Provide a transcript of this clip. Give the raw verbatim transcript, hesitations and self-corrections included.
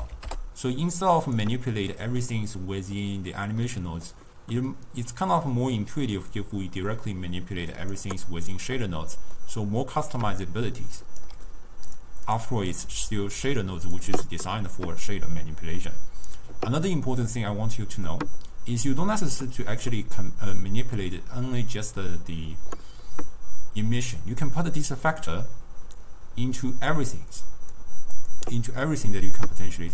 So instead of manipulate everything within the animation nodes, it, it's kind of more intuitive if we directly manipulate everything within shader nodes, so more customizabilities. After all, it's still shader nodes which is designed for shader manipulation. Another important thing I want you to know is you don't necessarily to actually uh, manipulate only just uh, the emission. You can put this factor into everything, into everything that you can potentially